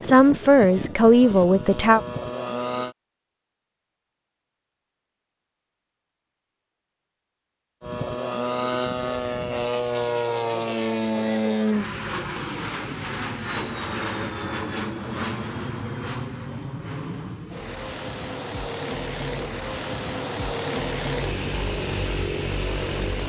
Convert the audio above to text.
Some furs coeval with the tower.